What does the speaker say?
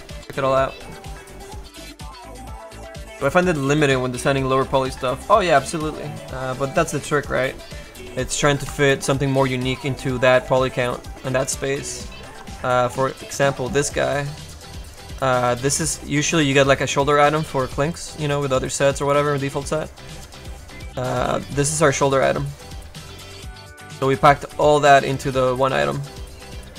Check it all out. Do I find it limiting when designing lower poly stuff? Oh yeah, absolutely. But that's the trick, right? It's trying to fit something more unique into that poly count and that space. For example, this guy. This is usually you get like a shoulder item for Clinks, you know, with other sets or whatever, default set. This is our shoulder item. So we packed all that into the one item.